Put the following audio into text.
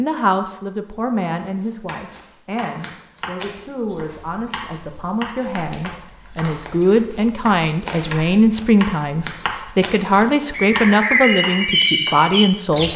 In the house lived a poor man and his wife, and though the two were as honest as the palm of your hand, and as good and kind as rain in springtime, they could hardly scrape enough of a living to keep body and soul